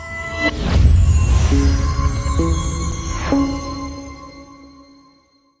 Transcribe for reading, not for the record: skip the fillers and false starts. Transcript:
(no speech)